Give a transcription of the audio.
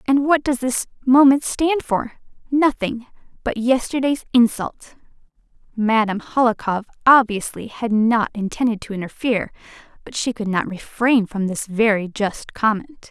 And what does this moment stand for? Nothing but yesterday's insult. Madame Holikov obviously had not intended to interfere, but she could not refrain from this very just comment.